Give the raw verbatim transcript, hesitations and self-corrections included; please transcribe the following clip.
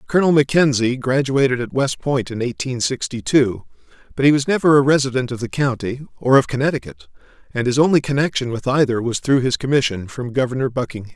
Colonel Mackenzie graduated at West Point in eighteen sixty-two, but he was never a resident of the county or of Connecticut, and his only connection with either was through his commission from Governor Buckingham.